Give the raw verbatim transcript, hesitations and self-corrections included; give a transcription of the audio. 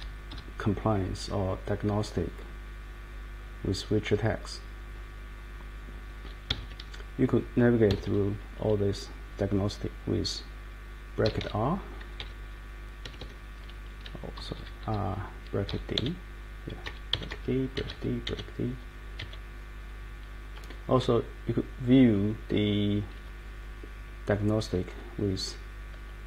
compliance or diagnostic with rich text. You could navigate through all this diagnostic with bracket R, oh sorry, R bracket D, yeah, bracket D, bracket D, bracket D. Also, you could view the diagnostic with